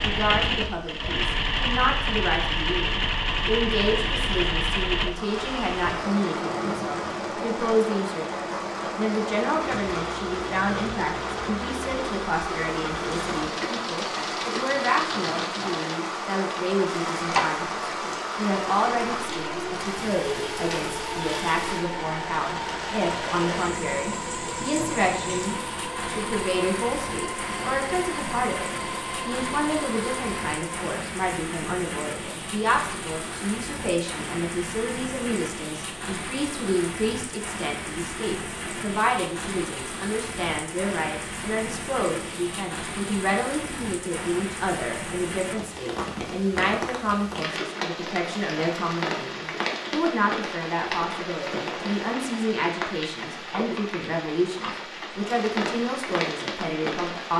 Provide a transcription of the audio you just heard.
Regard to the public peace, and not to the right of the Union. They engaged the citizens till the contagion had not communicated itself, to oppose the usurper, and if the general government should be found in practice conducive to the prosperity and felicity of the people, it were rational to believe that they would be disinclined. We have already experienced its utility against the attacks of the foreign power, if, on the contrary, the insurrection should pervade a whole state, or a principal part of it. The employment of a different kind of force might become unavoidable. The obstacles to usurpation and the facilities of resistance increase to the increased extent of the state, provided the citizens understand their rights and are disposed to defend them. They can readily communicate with each other in a different state, and unite their common forces for the protection of their common religion. Who would not prefer that possibility to the unceasing agitations and frequent revolutions, which are the continual scourges of petty republic?